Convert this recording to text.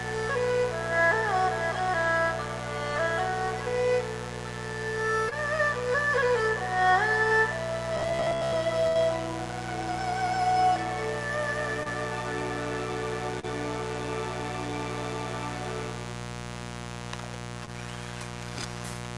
(no speech)